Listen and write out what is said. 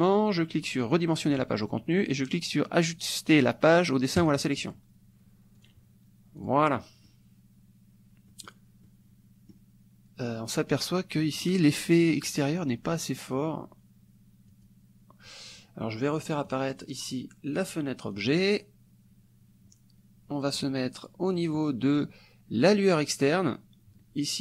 je clique sur redimensionner la page au contenu et je clique sur ajuster la page au dessin ou à la sélection. Voilà. On s'aperçoit que ici l'effet extérieur n'est pas assez fort. Alors je vais refaire apparaître ici la fenêtre objet. On va se mettre au niveau de la lueur externe. Ici